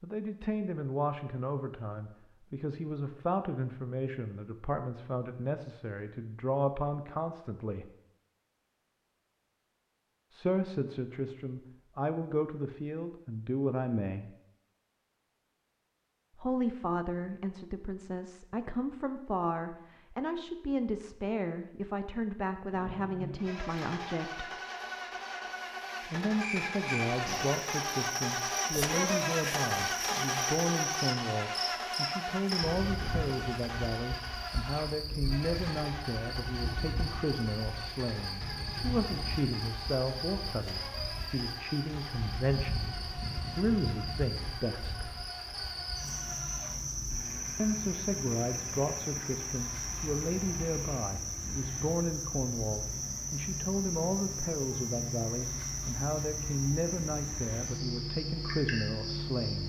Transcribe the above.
But they detained him in Washington overtime because he was a fount of information the departments found it necessary to draw upon constantly. "Sir," said Sir Tristram, "I will go to the field and do what I may." "Holy father," answered the princess, "I come from far, and I should be in despair if I turned back without having attained my object." And then Sir Segwarides brought Sir Tristram to a lady thereby, who was born in Cornwall, and she told him all the tales of that valley, and how there came never night there but he was taken prisoner or slain. She wasn't cheating herself or Cutter, she was cheating convention. Losers think best. Then Sir Segwarides brought Sir Tristram to a lady thereby, who was born in Cornwall, and she told him all the perils of that valley, and how there came never night there but he was taken prisoner or slain.